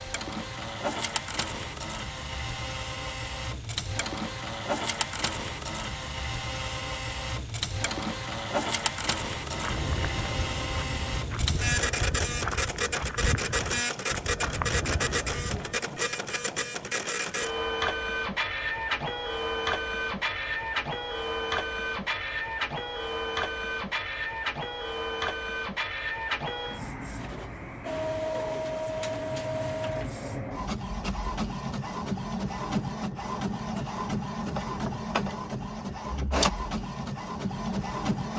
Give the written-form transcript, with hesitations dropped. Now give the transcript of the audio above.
(no speech)